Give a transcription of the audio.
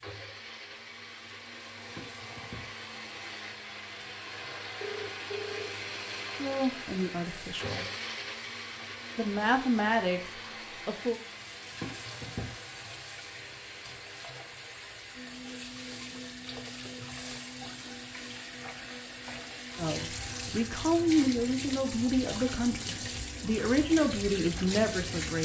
Any artificial. The mathematics of cool. We call you the original beauty of the country. The original beauty is never so great.